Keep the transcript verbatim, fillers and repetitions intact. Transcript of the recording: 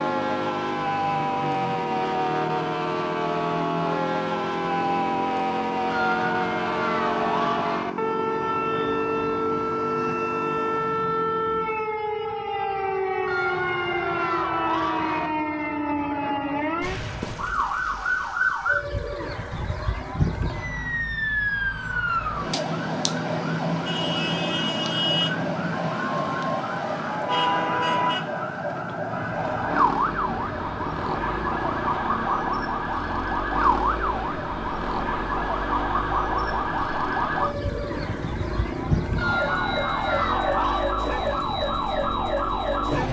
(no speech)